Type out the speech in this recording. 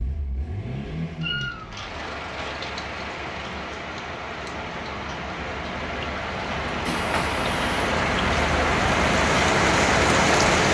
(no speech)